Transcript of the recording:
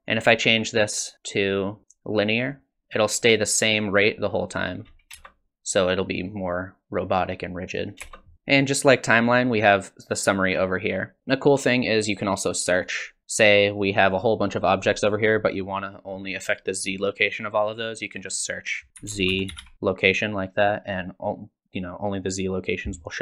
And if I change this to linear, it'll stay the same rate the whole time. So it'll be more robotic and rigid. And just like timeline, we have the summary over here. The cool thing is you can also search. Say we have a whole bunch of objects over here, but you want to only affect the Z location of all of those. You can just search Z location like that, and only the Z locations will show.